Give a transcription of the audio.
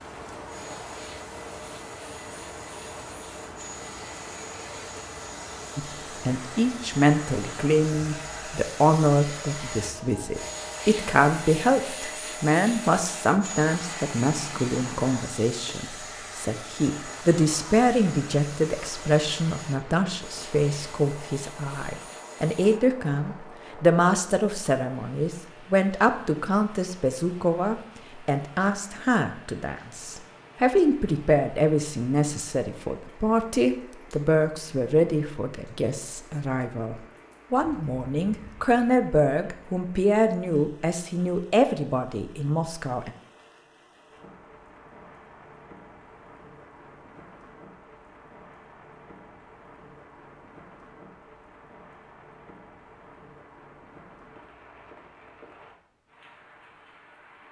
And each mentally claiming the honor of this visit. It can't be helped. Man must sometimes have masculine conversation, said he. The despairing, dejected expression of Natasha's face caught his eye, and aide de camp, the master of ceremonies, went up to Countess Bezúkhova and asked her to dance. Having prepared everything necessary for the party, the Bergs were ready for their guest's arrival. One morning, Colonel Berg, whom Pierre knew as he knew everybody in Moscow,